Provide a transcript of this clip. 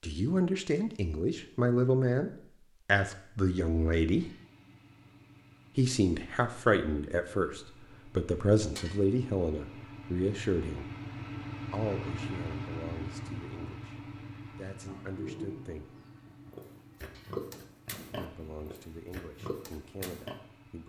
"Do you understand English, my little man?" asked the young lady. He seemed half frightened at first, but the presence of Lady Helena reassured him. All Oceania belongs to the English. That's an understood thing. It belongs to the English in Canada.